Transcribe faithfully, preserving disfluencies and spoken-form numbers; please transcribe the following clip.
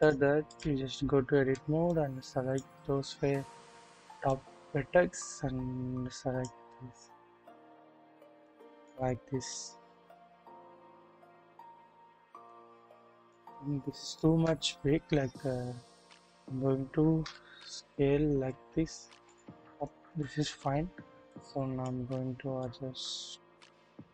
after that you just go to edit mode and select those top vertex and select this like this. And this is too much big, like uh, I'm going to scale like this up. This is fine, so now I'm going to adjust